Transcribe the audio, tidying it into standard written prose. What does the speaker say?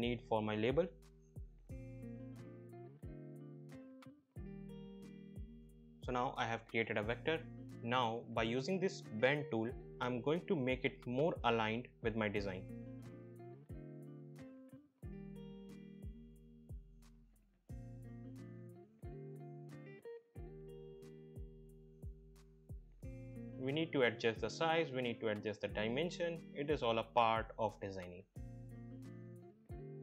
need for my label. So now I have created a vector. Now by using this bend tool, I'm going to make it more aligned with my design. We need to adjust the size, we need to adjust the dimension. It is all a part of designing.